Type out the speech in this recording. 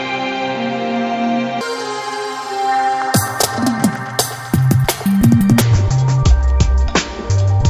(no speech)